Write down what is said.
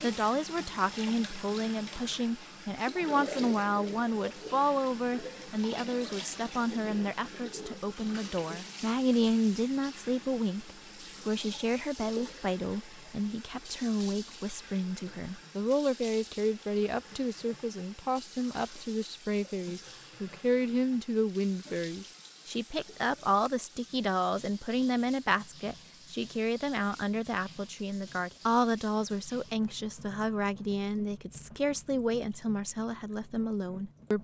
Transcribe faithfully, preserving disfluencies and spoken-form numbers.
The dollies were talking and pulling and pushing, and every once in a while one would fall over and the others would step on her in their efforts to open the door. Raggedy Ann did not sleep a wink, for she shared her bed with Fido, and he kept her awake whispering to her. The roller fairies carried Freddie up to the surface and tossed him up to the spray fairies, who carried him to the wind fairies. She picked up all the sticky dolls, and putting them in a basket, she carried them out under the apple tree in the garden. All the dolls were so anxious to hug Raggedy Ann they could scarcely wait until Marcella had left them alone.